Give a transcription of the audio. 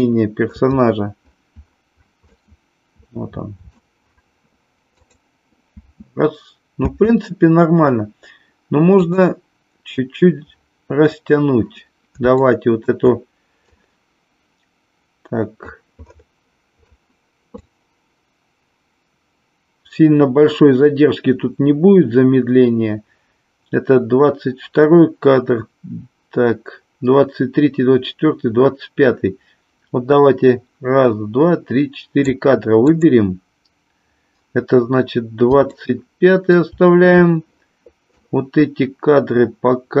персонажа. Вот он. Раз. Ну, в принципе, нормально. Но можно чуть-чуть растянуть. Давайте вот эту. Так. Сильно большой задержки тут не будет, замедления. Это 22 кадр. Так. 23, 24, 25. Вот давайте 1, 2, 3, 4 кадра выберем. Это значит 25 оставляем. Вот эти кадры пока